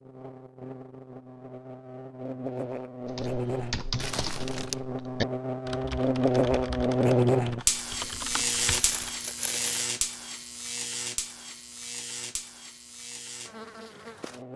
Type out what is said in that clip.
(no speech)